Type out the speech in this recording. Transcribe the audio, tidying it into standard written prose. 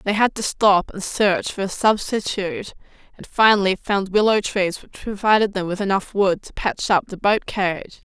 They had to stop and search for a substitute, and finally found willow trees which provided them with enough wood to patch up the boat carriage.